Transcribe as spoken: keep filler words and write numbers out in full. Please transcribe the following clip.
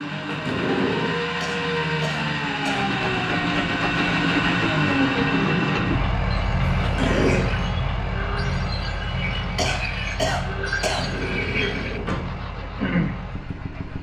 (no speech)